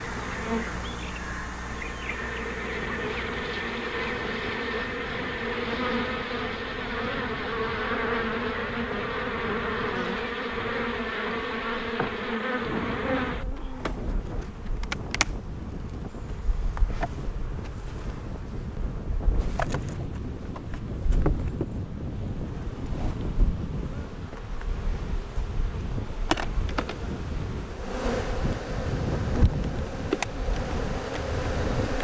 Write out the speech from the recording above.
(no speech)